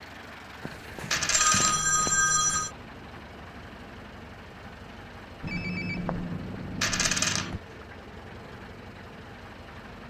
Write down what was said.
(no speech)